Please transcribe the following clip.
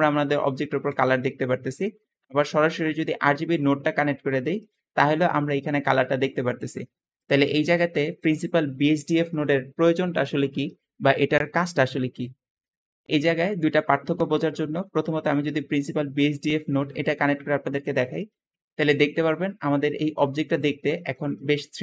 আমাদের অবজেক্টের উপর কালার দেখতে পারতেছি। আবার সরাসরি যদি RGB নোডটা কানেক্ট করে দেই তাহলে আমরা এখানে কালারটা দেখতে পারতেছি। তাহলে এই জায়গাতে প্রিন্সিপাল BSDF নোডের প্রয়োজনটা আসলে কি বা এটার কাজটা আসলে কি, এই জায়গায় দুইটা পার্থক্য বোঝার জন্য প্রথমত আমি যদি প্রিন্সিপাল BSDF নোড এটা কানেক্ট করে আপনাদেরকে দেখাই তাহলে দেখতে পারবেন আমাদের এই অবজেক্টটা দেখতে এখন বেশ